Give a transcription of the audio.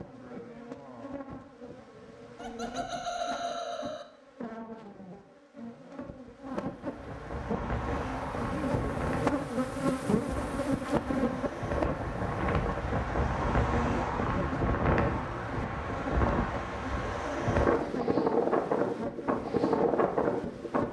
(no speech)